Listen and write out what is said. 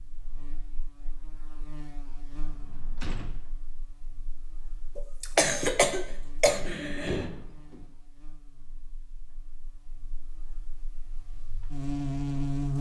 (no speech)